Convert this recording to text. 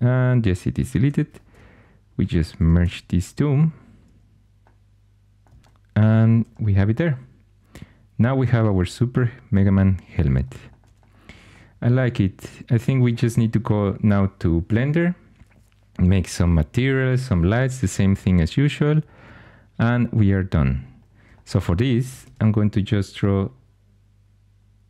and yes, it is deleted. We just merge these two and we have it there. Now we have our Super Mega Man helmet. I like it. I think we just need to go now to Blender, make some materials, some lights, the same thing as usual, and we are done. So for this, I'm going to just draw